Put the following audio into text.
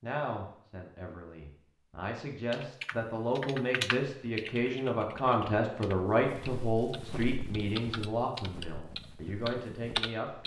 "Now," said Everly, "I suggest that the local make this the occasion of a contest for the right to hold street meetings in Lockwoodville. Are you going to take me up